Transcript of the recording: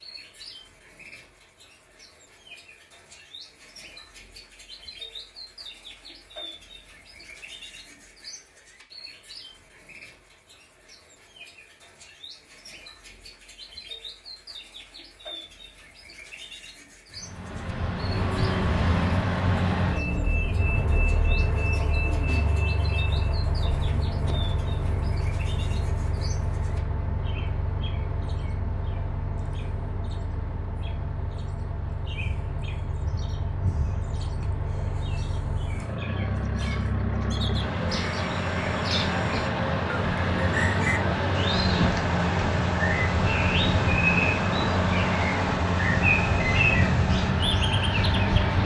(no speech)